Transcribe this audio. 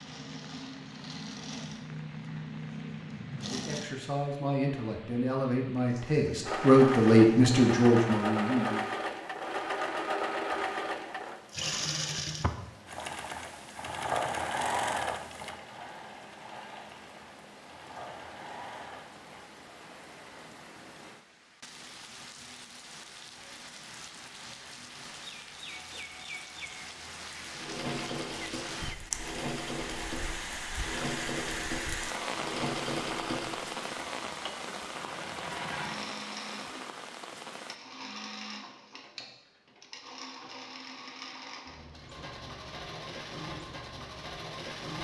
Exercise my intellect and elevate my taste, wrote the late Mr. George Maureen.